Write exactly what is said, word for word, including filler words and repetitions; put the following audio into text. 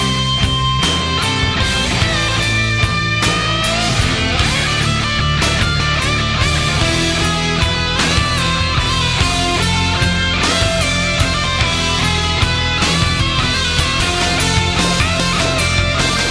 (no speech)